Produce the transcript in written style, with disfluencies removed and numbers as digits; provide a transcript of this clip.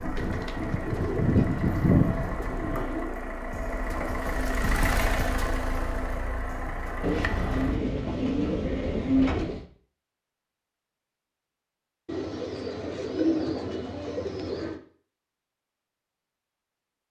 (no speech)